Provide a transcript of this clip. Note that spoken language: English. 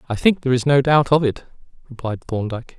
"I think there is no doubt of it," replied Thorndyke.